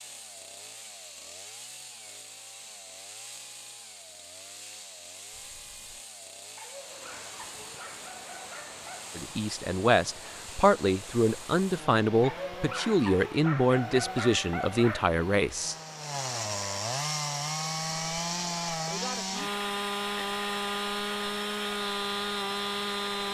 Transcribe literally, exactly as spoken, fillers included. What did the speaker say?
East and west, partly through an undefinable, peculiar inborn disposition of the entire race.